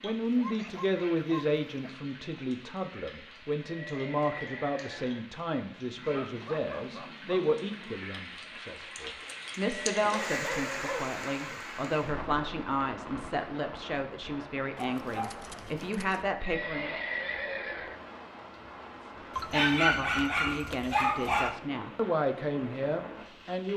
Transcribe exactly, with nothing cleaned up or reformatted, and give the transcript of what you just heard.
When Undy, together with his agent from Tiddly Tudlem, went into the market about the same time to dispose of theirs, they were equally unsuccessful. Miss Savell, said the principal quietly, although her flashing eyes and set lips showed that she was very angry. If you have that paper in and never answer me again as you did just now. That's why I came here, and you